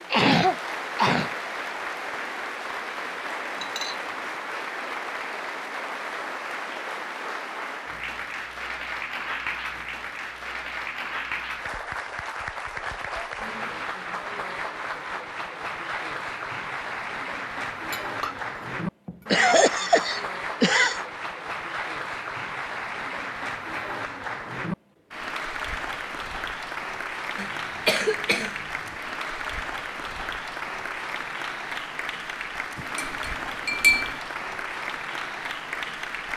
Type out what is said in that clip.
(no speech)